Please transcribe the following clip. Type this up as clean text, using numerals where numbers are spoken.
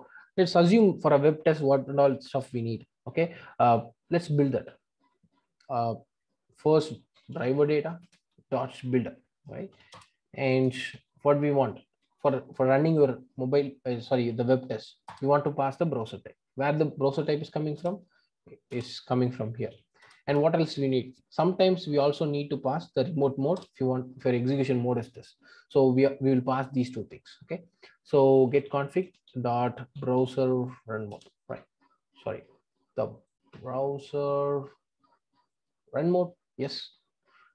let's assume for a web test what and all stuff we need. Okay, let's build that. First, driver data dot builder, right? And what we want for running your mobile, the web test, you want to pass the browser type. Where the browser type is coming from? Is coming from here. And what else we need? Sometimes we also need to pass the remote mode if your execution mode is this. So we will pass these two things. Okay. So get config dot browser run mode, right? Sorry, the browser run mode. Yes.